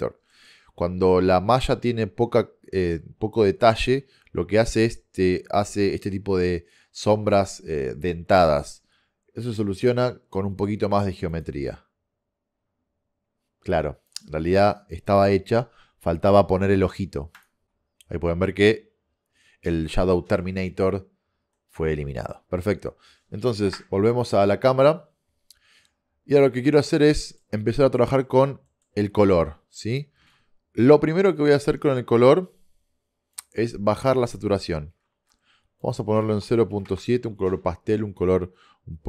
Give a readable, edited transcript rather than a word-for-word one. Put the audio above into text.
vector. Cuando la malla tiene poco detalle, lo que hace es hace este tipo de sombras dentadas. Eso se soluciona con un poquito más de geometría. Claro, en realidad estaba hecha, faltaba poner el ojito. Ahí pueden ver que el Shadow Terminator fue eliminado. Perfecto. Entonces volvemos a la cámara. Y ahora lo que quiero hacer es empezar a trabajar con el color, ¿sí? Lo primero que voy a hacer con el color es bajar la saturación. Vamos a ponerlo en 0.7, un color pastel, un color un poco